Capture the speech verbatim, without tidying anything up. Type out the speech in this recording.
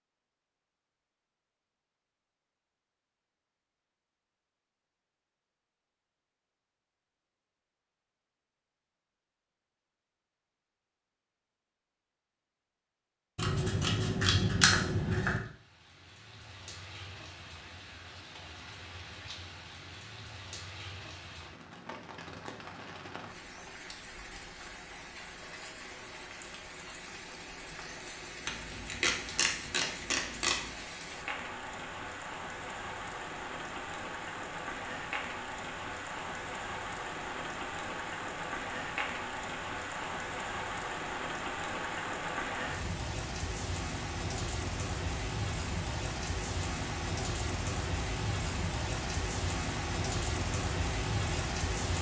(no speech)